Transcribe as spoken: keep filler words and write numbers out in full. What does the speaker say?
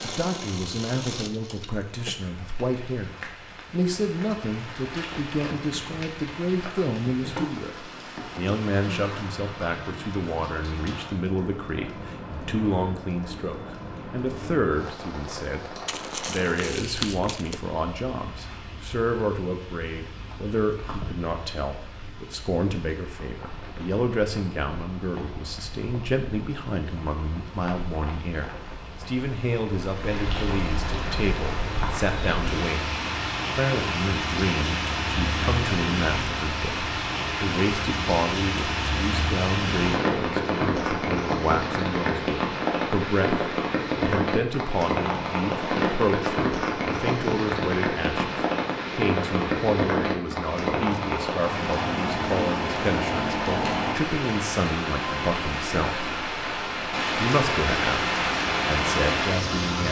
The doctor was an African local practitioner with white hair, and he said nothing till Dick began to describe the gray film in the studio. The young man shoved himself backward through the water and reached the middle of the crate in two long clean strokes. "And a third," Stephen said, "there is, who wants me for odd jobs, to serve or to upbraid, whether he could not tell, but scorned to beg her favor." A yellow dressing gown ungirdled was sustained gently behind him on the mild morning air. Stephen hailed his upended valise to the table and sat down to wait. Claire Lane dreamed she was punctually master of Dick. Her wasted body with its loose brown draperies covered with a coat of wax and rosewood, her breath, and her bent upon him, mute, reproachful, a faint odor of wetted ashes. Haines from the corner where he was nodded easily a scarf about the loose collar of his Federshire's coat, tripping and sunning like the buck himself. "You must go now," Anne said, grasping his hand.